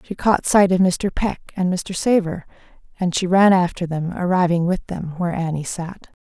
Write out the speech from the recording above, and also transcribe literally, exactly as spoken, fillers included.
She caught sight of Mister Peck and Mister Saver, and she ran after them, arriving with them where Annie sat.